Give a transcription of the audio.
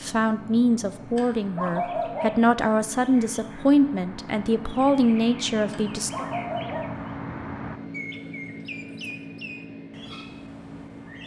found means of boarding her, had not our sudden disappointment and the appalling nature of the